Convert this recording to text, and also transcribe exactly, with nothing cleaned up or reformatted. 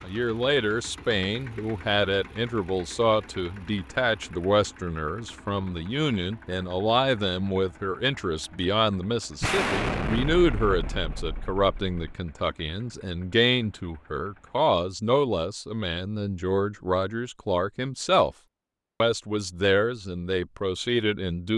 A year later, Spain, who had at intervals sought to detach the Westerners from the Union and ally them with her interests beyond the Mississippi, renewed her attempts at corrupting the Kentuckians and gained to her cause no less a man than George Rogers Clark himself. The West was theirs, and they proceeded in due